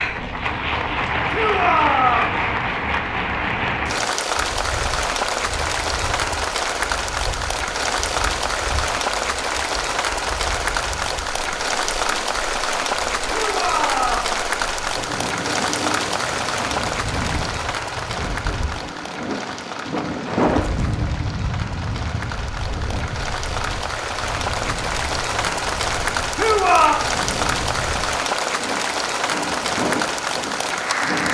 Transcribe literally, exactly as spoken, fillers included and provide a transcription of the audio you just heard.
(no speech)